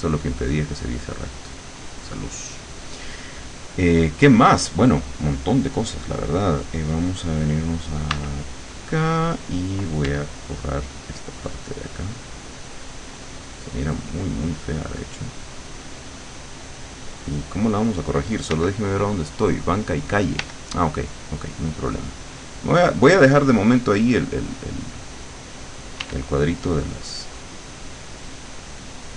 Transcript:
Eso es lo que impedía que se viese recto, esa luz. ¿Qué más? Bueno, un montón de cosas, la verdad. Vamos a venirnos acá y voy a borrar esta parte de acá. Se mira muy fea, de hecho. ¿Y cómo la vamos a corregir? Solo déjeme ver a dónde estoy. Banca y calle. Ah, ok, no hay problema. Voy a dejar de momento ahí el cuadrito de las